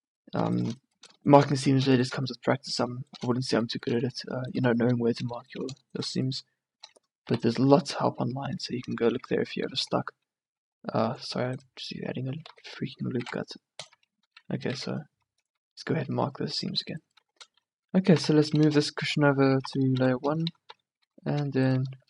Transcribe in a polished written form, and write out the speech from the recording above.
Marking seams really just comes with practice. I wouldn't say I'm too good at it, knowing where to mark your seams. But there's lots of help online, so you can go look there if you're ever stuck. Sorry, I'm just adding a freaking loop cut. Okay, so let's go ahead and mark those seams again. Okay, so let's move this cushion over to layer 1, and then